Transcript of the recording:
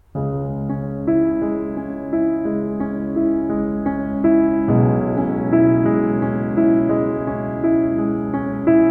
(no speech)